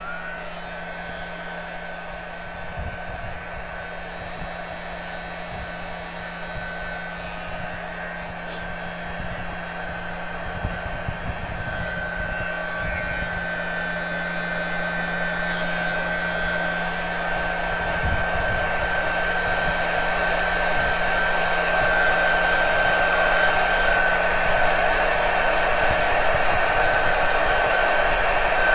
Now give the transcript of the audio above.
(no speech)